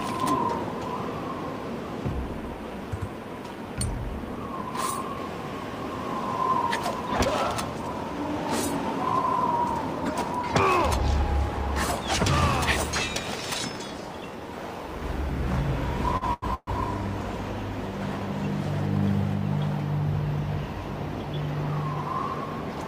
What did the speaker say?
(no speech)